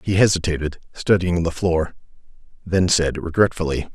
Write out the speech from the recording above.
He hesitated, studying the floor, then said regretfully,